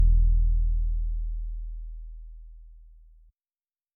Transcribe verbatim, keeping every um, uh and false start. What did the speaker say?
(no speech)